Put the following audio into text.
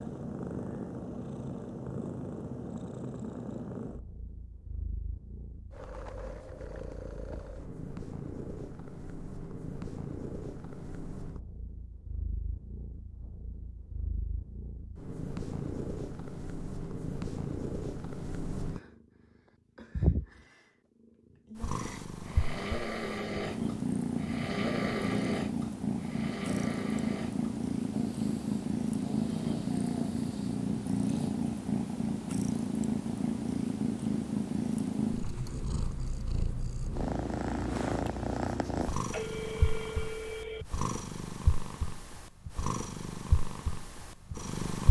(no speech)